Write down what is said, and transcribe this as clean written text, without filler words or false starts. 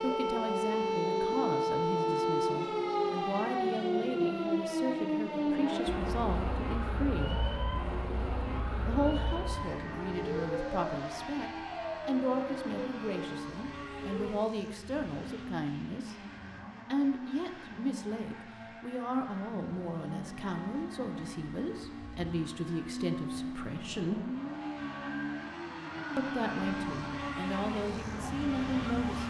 Who could tell exactly the cause of his dismissal, and why the young lady had asserted her capricious resolve to be free? The whole household greeted her with proper respect, and Dorcas met her graciously, and with all the externals of kindness. And yet, Miss Lake, we are all more or less cowards or deceivers, at least to the extent of suppression. Look that way too, and although he could see nothing noticeable,